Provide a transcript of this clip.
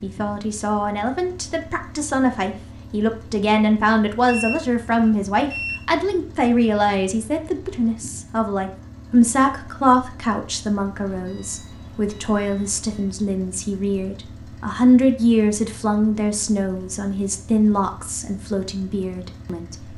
He thought he saw an elephant that practised on a fife. He looked again and found it was a letter from his wife. At length I realize, he said, the bitterness of life. From sackcloth couch the monk arose. With toil his stiffened limbs he reared. 100 years had flung their snows on his thin locks and floating beard.